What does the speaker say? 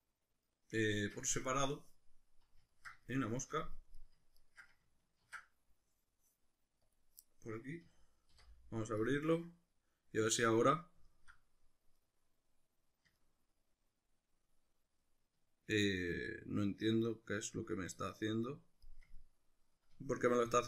por separado en una mosca por aquí. Vamos a abrirlo y a ver si ahora no entiendo qué es lo que me está haciendo, porque me lo está haciendo